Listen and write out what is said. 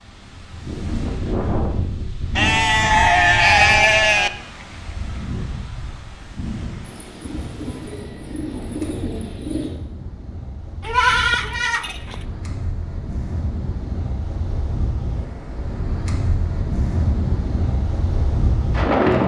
(no speech)